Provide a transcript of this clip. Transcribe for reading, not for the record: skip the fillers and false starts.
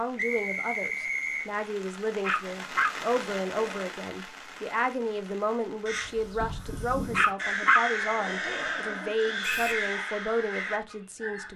wrongdoing of others. Maggie was living through, over and over again, the agony of the moment in which she had rushed to throw herself on her father's arm, with a vague, shuddering foreboding of wretched scenes to